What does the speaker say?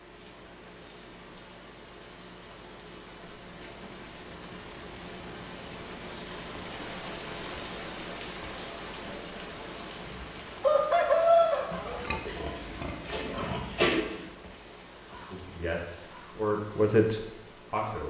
Yes. Or was it auto?